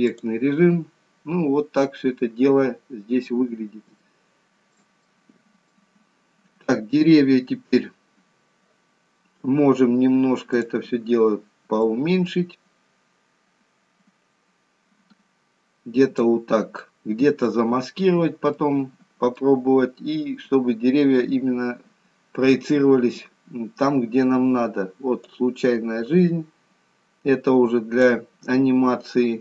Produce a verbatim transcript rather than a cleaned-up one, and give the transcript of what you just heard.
объектный режим. Ну вот так все это дело здесь выглядит. Так, деревья теперь можем немножко это все дело поуменьшить. Где-то вот так, где-то замаскировать, потом попробовать, и чтобы деревья именно проецировались там, где нам надо. Вот случайная жизнь, это уже для анимации.